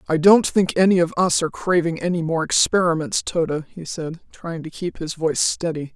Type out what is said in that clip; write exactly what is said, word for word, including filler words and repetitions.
I don't think any of us are craving any more experiments, Toda, he said, trying to keep his voice steady.